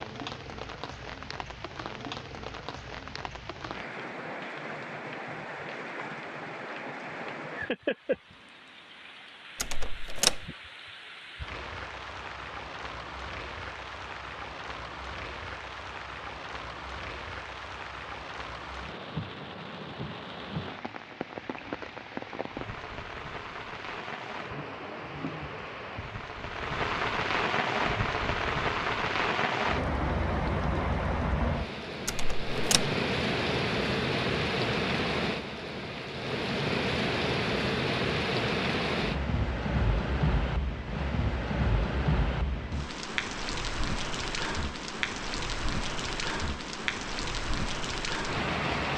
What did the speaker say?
(no speech)